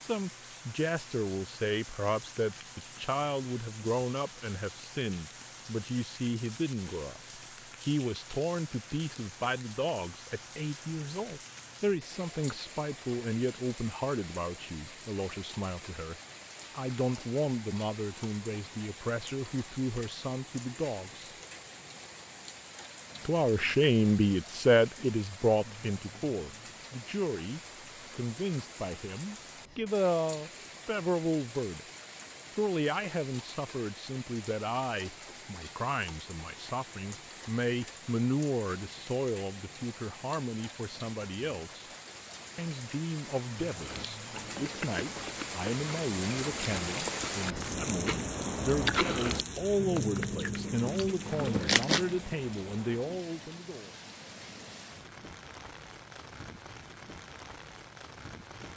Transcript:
Some jester will say, perhaps, that the child would have grown up and have sinned, but you see he didn't grow up. He was torn to pieces by the dogs at 8 years old. There is something spiteful and yet open-hearted about you, Aloysius smiled to her. I don't want the mother to embrace the oppressor who threw her son to the dogs. To our shame, be it said, it is brought into court. The jury, convinced by him, give a favorable verdict. Surely I haven't suffered simply that I, my crimes and my sufferings, may manure the soil of the future harmony for somebody else. Kings dream of devils. Each night, I am in my room with a candle, and suddenly there are devils all over the place, in all the corners, under the table, and they all open the door.